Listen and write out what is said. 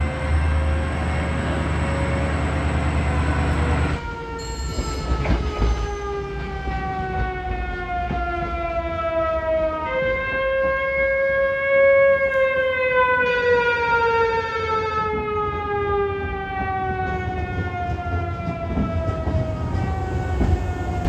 (no speech)